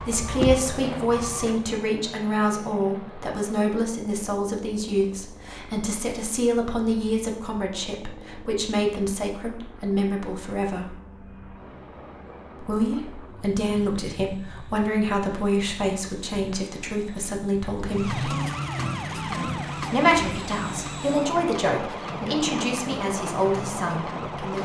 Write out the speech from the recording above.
This clear, sweet voice seemed to reach and rouse all that was noblest in the souls of these youths, and to set a seal upon the years of comradeship, which made them sacred and memorable forever. "Will you?" And Dan looked at him, wondering how the boyish face would change if the truth was suddenly told him. "No matter if he does, he'll enjoy the joke and introduce me as his oldest son."